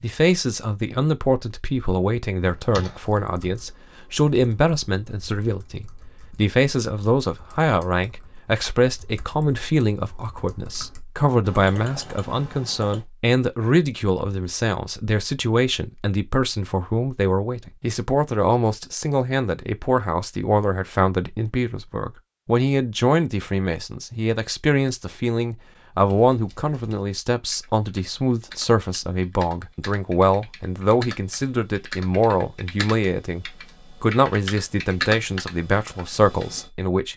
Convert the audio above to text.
The faces of the unimportant people awaiting their turn for an audience showed embarrassment and servility. The faces of those of higher rank expressed a common feeling of awkwardness. Covered by a mask of unconcern and ridicule of themselves, their situation, and the person for whom they were waiting. He supported almost single-handed a poorhouse the order had founded in Petersburg. When he had joined the Freemasons, he had experienced the feeling of one who confidently steps onto the smooth surface of a bog, drink well, and though he considered it immoral and humiliating, could not resist the temptations of the bachelor circles in which